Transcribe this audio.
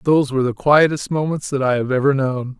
Those were the quietest moments that I have ever known.